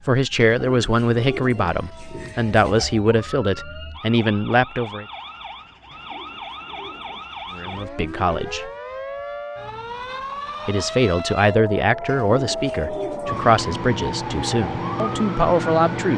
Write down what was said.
For his chair there was one with a hickory bottom, and doubtless he would have filled it, and even lapped over it in the room of Big College. It is fatal to either the actor or the speaker to cross his bridges too soon. All too powerful obtrude.